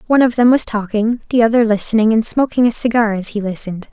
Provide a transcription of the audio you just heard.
One of them was talking, the other listening and smoking a cigar as he listened.